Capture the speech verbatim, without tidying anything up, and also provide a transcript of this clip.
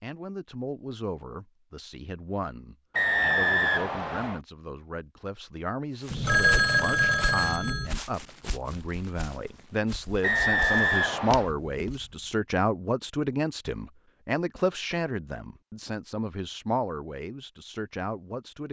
And when the tumult was over, the sea had won. And over the broken remnants of those red cliffs, the armies of Slid marched on and up the long green valley. Then Slid sent some of his smaller waves to search out what stood against him, and the cliffs shattered them. Sent some of his smaller waves to search out what stood